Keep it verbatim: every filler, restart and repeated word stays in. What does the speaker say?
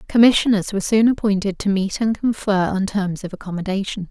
Commissioners were soon appointed to meet and confer on terms of accommodation.